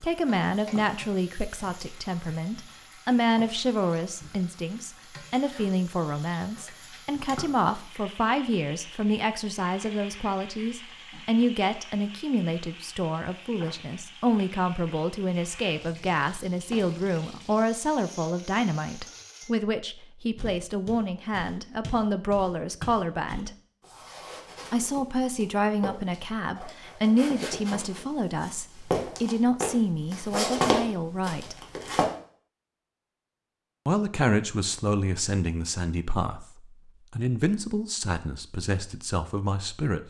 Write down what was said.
Take a man of naturally quixotic temperament, a man of chivalrous instincts and a feeling for romance, and cut him off for 5 years from the exercise of those qualities, and you get an accumulated store of foolishness, only comparable to an escape of gas in a sealed room or a cellarful of dynamite, with which he placed a warning hand upon the brawler's collar-band. I saw Percy driving up in a cab, and knew that he must have followed us. He did not see me, so I got away all right. While the carriage was slowly ascending the sandy path, an invincible sadness possessed itself of my spirit.